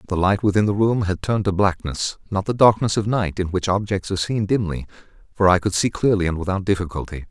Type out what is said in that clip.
The light within the room had turned to blackness, not the darkness of night in which objects are seen dimly, for I could see clearly and without difficulty.